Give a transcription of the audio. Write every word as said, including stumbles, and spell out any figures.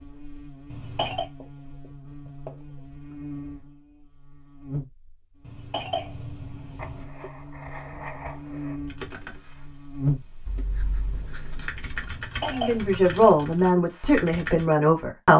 If he hadn't been for Gevrol, the man would certainly have been run over.